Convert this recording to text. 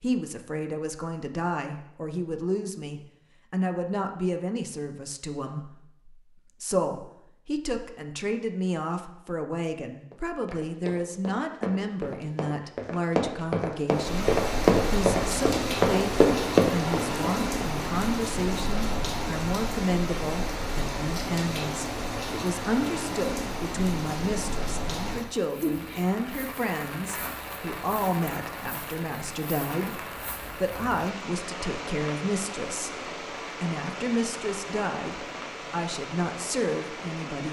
He was afraid I was going to die, or he would lose me, and I would not be of any service to him. So he took and traded me off for a wagon. Probably there is not a member in that large congregation whose so faithful and whose warmth and conversation are more commendable than Aunt Hannah's. It was understood between my mistress and her children and her friends, who all met after Master died, that I was to take care of Mistress, and after Mistress died, I should not serve anybody